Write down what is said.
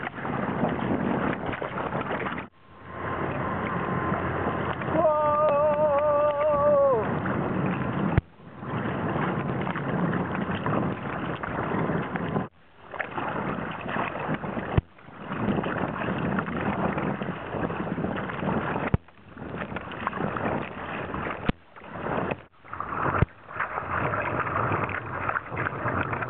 (no speech)